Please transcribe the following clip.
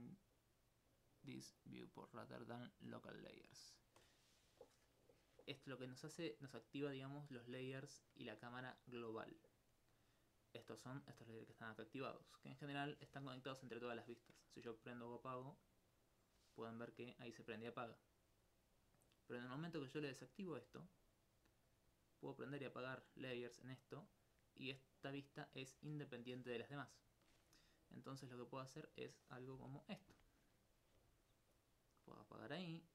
this viewport rather than local layers. Esto lo que nos hace, nos activa, digamos, los layers y la cámara global. Estos son estos layers que están acá activados, que en general están conectados entre todas las vistas. Si yo prendo o apago, pueden ver que ahí se prende y apaga. Pero en el momento que yo le desactivo esto, puedo prender y apagar layers en esto, y esta vista es independiente de las demás. Entonces lo que puedo hacer es algo como esto. Puedo apagar ahí